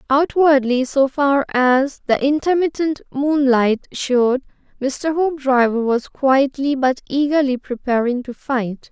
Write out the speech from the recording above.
outwardly so far as the intermittent moonlight showed. Mr. Hoopdriver was quietly but eagerly preparing to fight.